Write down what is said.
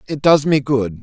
It does me good.